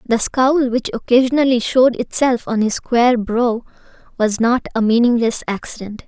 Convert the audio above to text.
The scowl which occasionally showed itself on his square brow was not a meaningless accident.